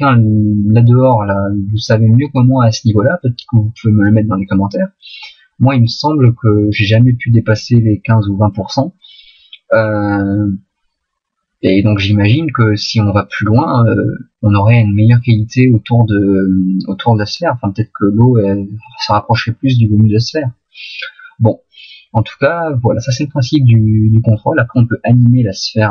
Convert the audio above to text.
là dehors, là, vous savez mieux que moi à ce niveau-là, peut-être que vous pouvez me le mettre dans les commentaires. Moi, il me semble que j'ai jamais pu dépasser les 15 ou 20%. Et donc j'imagine que si on va plus loin, on aurait une meilleure qualité autour de la sphère. Enfin, peut-être que l'eau se rapprocherait plus du volume de la sphère. Bon, en tout cas, voilà, ça c'est le principe du contrôle. Après, on peut animer la sphère